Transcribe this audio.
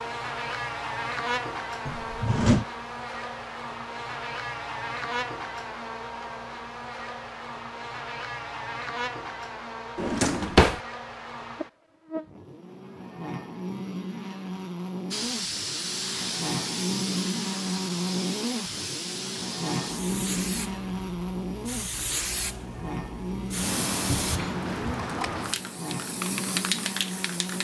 (no speech)